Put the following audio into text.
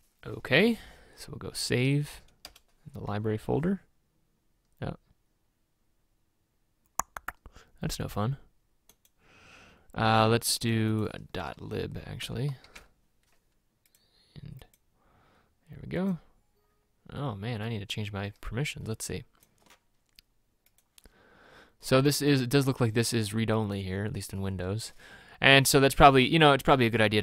Okay, so we'll go save in the library folder. Oh. That's no fun. Let's do a .lib actually. And there we go. Oh man, I need to change my permissions. Let's see. So this is, it does look like this is read-only here, at least in Windows. And so that's probably, you know, it's probably a good idea